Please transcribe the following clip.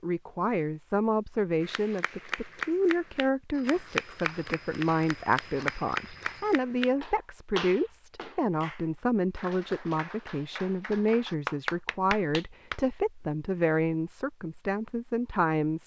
requires some observation of the peculiar characteristics of the different minds acted upon, and of the effects produced, and often some intelligent modification of the measures is required to fit them to varying circumstances and times.